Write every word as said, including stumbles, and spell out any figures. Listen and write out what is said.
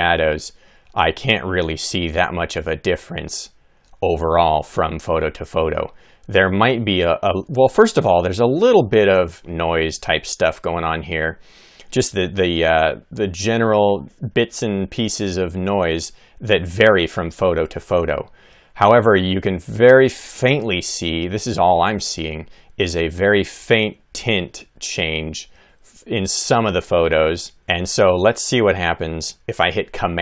shadows, I can't really see that much of a difference overall from photo to photo. There might be a, a well, first of all, there's a little bit of noise type stuff going on here. Just the, the, uh, the general bits and pieces of noise that vary from photo to photo. However, you can very faintly see, this is all I'm seeing, is a very faint tint change in some of the photos. And so let's see what happens if I hit Command